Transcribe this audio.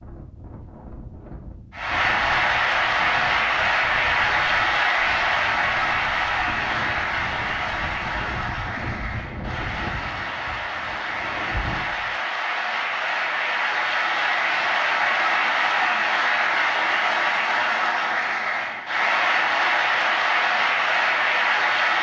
(no speech)